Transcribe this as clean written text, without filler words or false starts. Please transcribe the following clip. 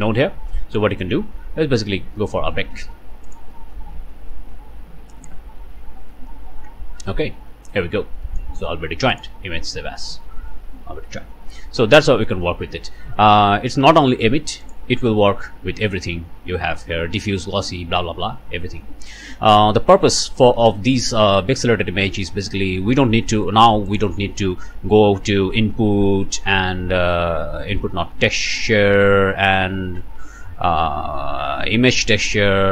node here. So what you can do is basically go for a pick. Okay, here we go. So already joined, image save as already joined. So that's how we can work with it. It's not only emit, it will work with everything you have here, diffuse, glossy, blah blah blah, everything. The purpose of these pixelated image is basically we don't need to go to input and input not texture and image texture